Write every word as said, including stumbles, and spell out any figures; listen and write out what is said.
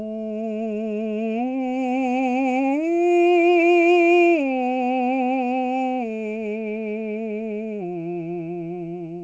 (no speech)